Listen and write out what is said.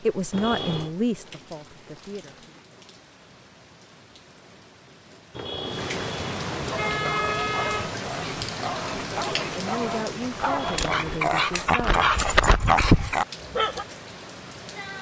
It was not in the least the fault of the theatre. And no doubt you saw the young ladies yourself.